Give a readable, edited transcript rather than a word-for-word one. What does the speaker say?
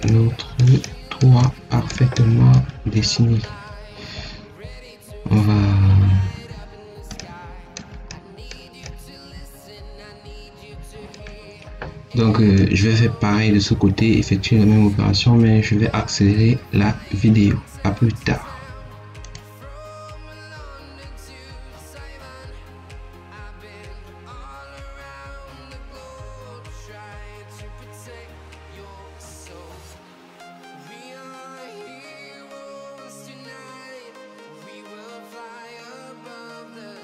notre toit parfaitement dessiné. On va donc je vais faire pareil de ce côté, effectuer la même opération, mais je vais accélérer la vidéo. À plus tard.